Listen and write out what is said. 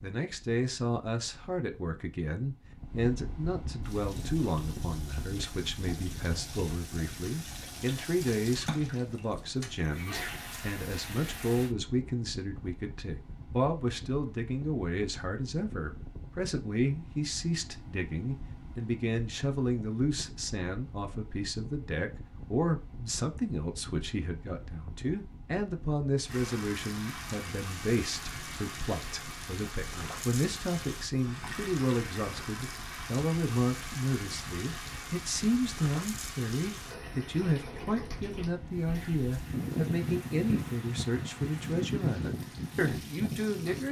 The next day saw us hard at work again, and not to dwell too long upon matters which may be passed over briefly, in 3 days we had the box of gems, and as much gold as we considered we could take. Bob was still digging away as hard as ever. Presently he ceased digging, and began shoveling the loose sand off a piece of the deck, or something else which he had got down to, and upon this resolution had been based or plucked for the picnic. When this topic seemed pretty well exhausted, Ella remarked nervously, "It seems then, Harry, that you have quite given up the idea of making any further search for the treasure island." "You do, nigger?"